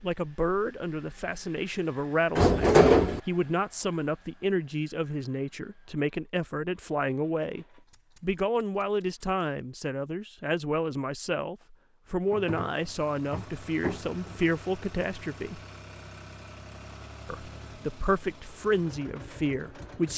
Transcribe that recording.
Like a bird under the fascination of a rattlesnake, he would not summon up the energies of his nature to make an effort at flying away. "Begone while it is time," said others, as well as myself, for more than I saw enough to fear some fearful catastrophe. The perfect frenzy of fear, which